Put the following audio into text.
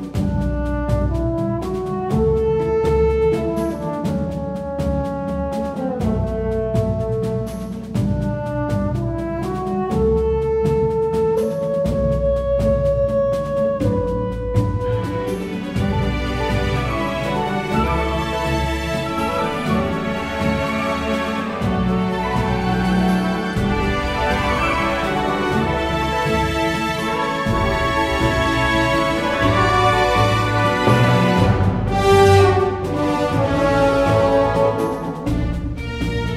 (no speech)